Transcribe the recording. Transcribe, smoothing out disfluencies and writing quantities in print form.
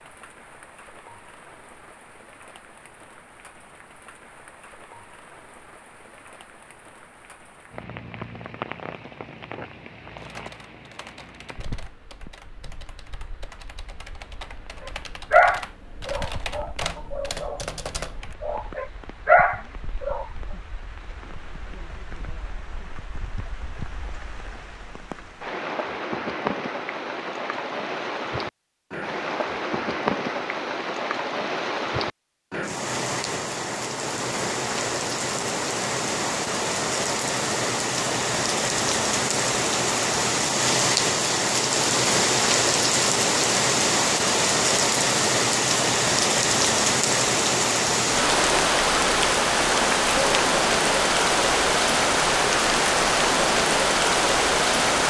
(no speech)